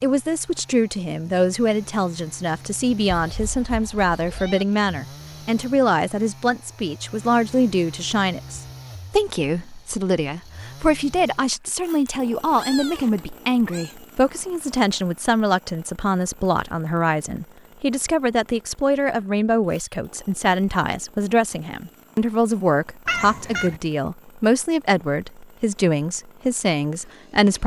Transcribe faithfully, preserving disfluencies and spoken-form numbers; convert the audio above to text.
It was this which drew to him those who had intelligence enough to see beyond his sometimes rather forbidding manner, and to realize that his blunt speech was largely due to shyness. "Thank you," said Lydia, "for if you did, I should certainly tell you all, and then Wickham would be angry." Focusing his attention with some reluctance upon this blot on the horizon, he discovered that the exploiter of rainbow waistcoats and satin ties was addressing him. Intervals of work talked a good deal, mostly of Edward, his doings, his sayings, and his